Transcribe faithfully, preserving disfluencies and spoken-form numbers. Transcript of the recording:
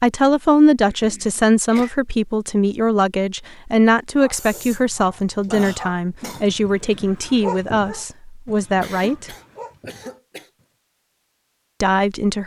I telephoned the Duchess to send some of her people to meet your luggage and not to expect you herself until dinner time, as you were taking tea with us. Was that right? Dived into